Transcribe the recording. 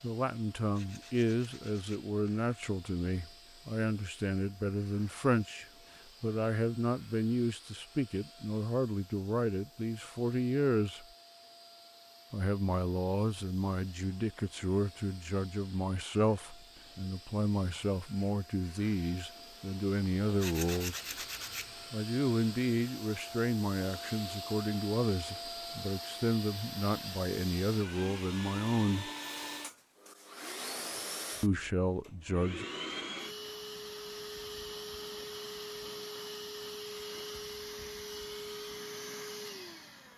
The Latin tongue is, as it were, natural to me. I understand it better than French, but I have not been used to speak it, nor hardly to write it, these 40 years. I have my laws and my judicature to judge of myself, and apply myself more to these than to any other rules. I do, indeed, restrain my actions according to others, but extend them not by any other rule than my own. Who shall judge?